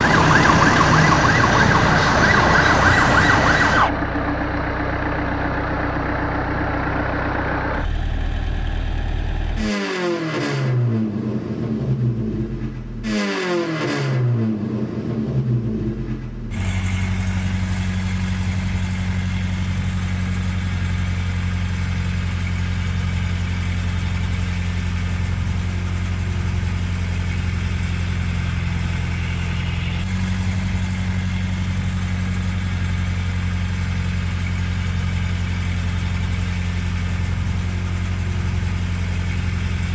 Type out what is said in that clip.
(no speech)